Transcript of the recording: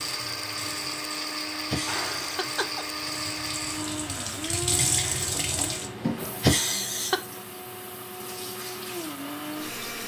(no speech)